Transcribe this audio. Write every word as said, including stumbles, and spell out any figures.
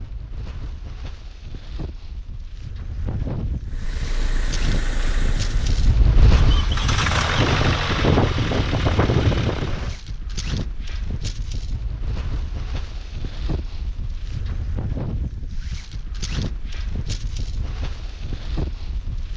(no speech)